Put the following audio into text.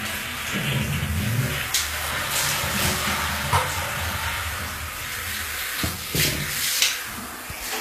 (no speech)